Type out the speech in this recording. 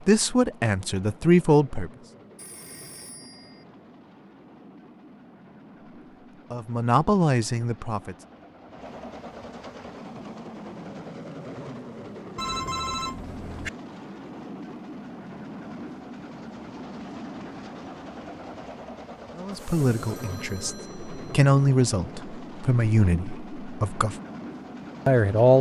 This would answer the threefold purpose of monopolizing the profits as political interests can only result from a unity of government. Fire it all.